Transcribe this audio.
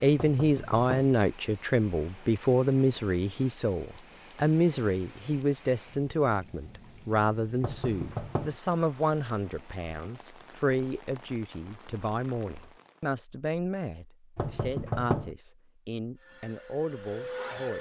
Even his iron nature trembled before the misery he saw, a misery he was destined to augment rather than soothe. The sum of £100, free of duty to buy mourning. "Must have been mad," said Artis in an audible voice.